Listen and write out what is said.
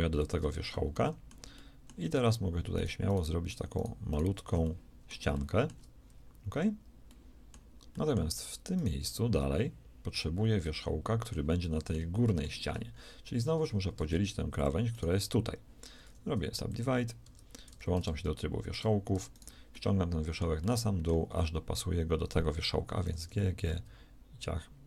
Jadę do tego wierzchołka i teraz mogę tutaj śmiało zrobić taką malutką ściankę. OK? Natomiast w tym miejscu dalej potrzebuję wierzchołka, który będzie na tej górnej ścianie. Czyli znowuż muszę podzielić tę krawędź, która jest tutaj. Robię subdivide, przełączam się do trybu wierzchołków, ściągam ten wierzchołek na sam dół, aż dopasuję go do tego wierzchołka, a więc G, i ciach